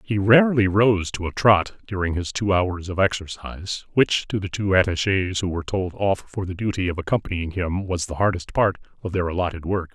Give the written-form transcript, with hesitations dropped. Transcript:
He rarely rose to a trot during his 2 hours of exercise, which, to the 2 attachés who were told off for the duty of accompanying him, was the hardest part of their allotted work.